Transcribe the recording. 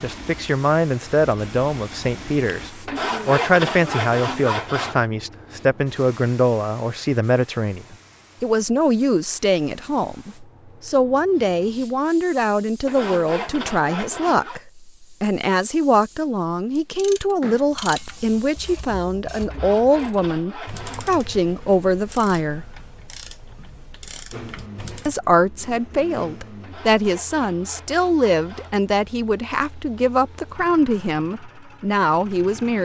Just fix your mind instead on the dome of St. Peter's. Or try to fancy how you'll feel the first time you step into a gondola or see the Mediterranean. It was no use staying at home. So one day he wandered out into the world to try his luck. And as he walked along, he came to a little hut in which he found an old woman crouching over the fire. His arts had failed, that his son still lived, and that he would have to give up the crown to him now he was married.